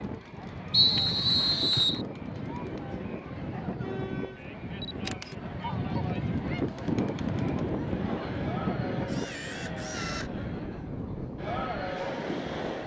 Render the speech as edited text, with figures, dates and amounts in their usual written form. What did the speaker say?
(no speech)